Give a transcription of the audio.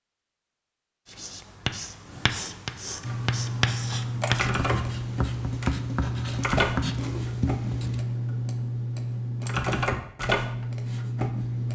(no speech)